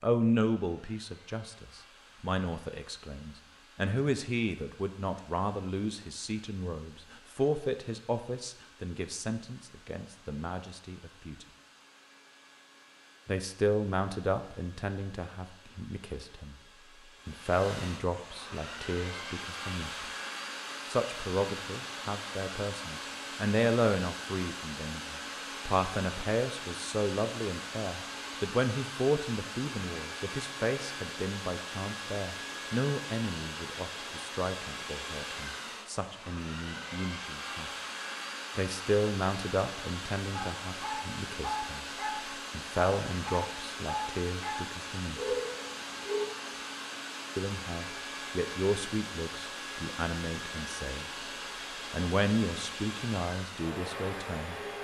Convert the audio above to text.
"O noble piece of justice," mine author exclaims, "and who is he that would not rather lose his seat and robes, forfeit his office, than give sentence against the majesty of beauty?" They still mounted up, intending to have kissed him, and fell in drops like tears because from me. Such prerogatives have their persons, and they alone are free from danger. Parthenopaeus was so lovely and fair, that when he fought in the Theban wars, if his face had been by chance bare, no enemy would offer to strike at or hurt him. Such an unity hath. They still mounted up, intending to have kissed him, and fell in drops like tears because from me. Feeling have, yet your sweet looks do animate and save, and when your speaking eyes do this way turn,